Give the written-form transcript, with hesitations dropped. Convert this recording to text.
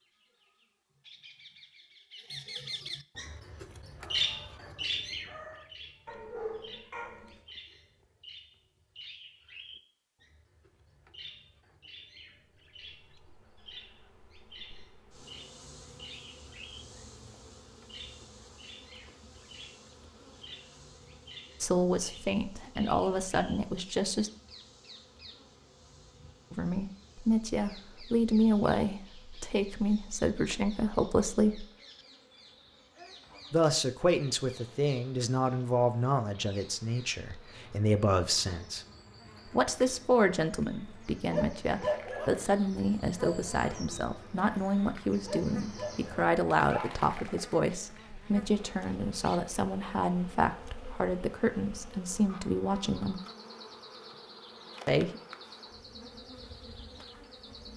Soul was faint, and all of a sudden it was just as over me. Mitya, lead me away. Take me, said Grushenka hopelessly. Thus, acquaintance with a thing does not involve knowledge of its nature, in the above sense. What's this for, gentlemen? Began Mitya, but suddenly, as though beside himself, not knowing what he was doing, he cried aloud at the top of his voice. Mitya turned and saw that someone had, in fact, parted the curtains and seemed to be watching them.